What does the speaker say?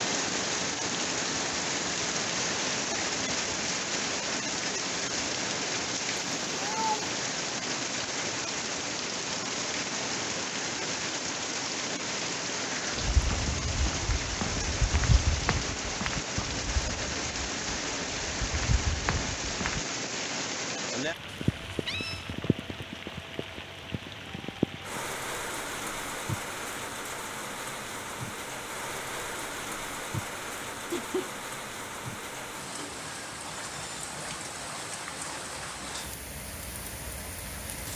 (no speech)